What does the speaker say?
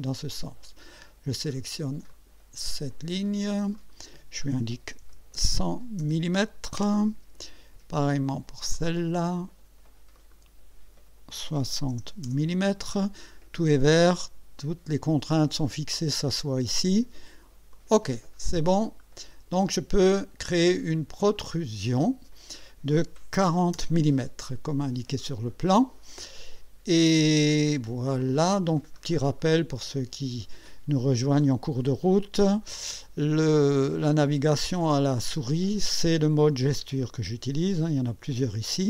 dans ce sens. Je sélectionne cette ligne, je lui indique 100 mm, pareillement pour celle-là, 60 mm, tout est vert, toutes les contraintes sont fixées, ça soit ici. Ok, c'est bon. Donc je peux créer une protrusion de 40 mm, comme indiqué sur le plan. Et voilà, donc petit rappel pour ceux qui nous rejoignent en cours de route. La navigation à la souris, c'est le mode gesture que j'utilise, il y en a plusieurs ici.